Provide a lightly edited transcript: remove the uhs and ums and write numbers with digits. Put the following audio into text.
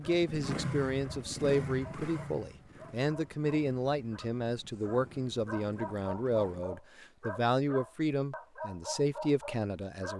Gave his experience of slavery pretty fully, and the committee enlightened him as to the workings of the Underground Railroad, the value of freedom, and the safety of Canada as a